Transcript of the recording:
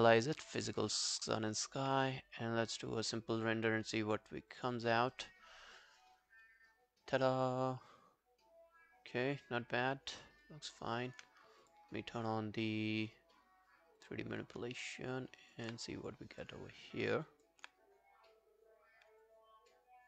initialize it, physical sun and sky, and let's do a simple render and see what comes out. Ta-da! Okay, not bad, looks fine. Let me turn on the 3D manipulation and see what we get over here.